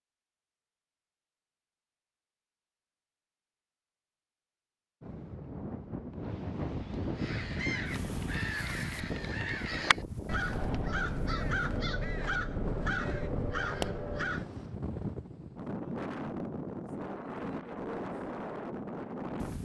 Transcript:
(no speech)